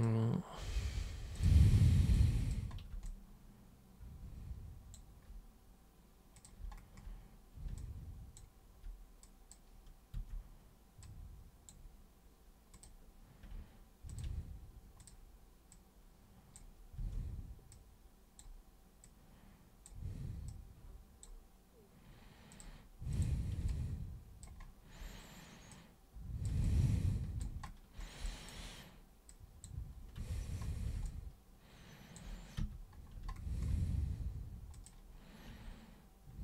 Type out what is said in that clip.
(no speech)